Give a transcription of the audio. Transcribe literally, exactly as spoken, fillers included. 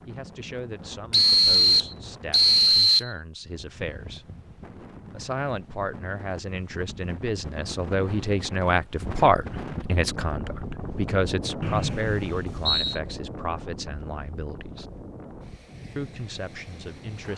He has to show that some proposed step concerns his affairs. A silent partner has an interest in a business, although he takes no active part in its conduct, because its prosperity or decline affects his profits and liabilities. True conceptions of interest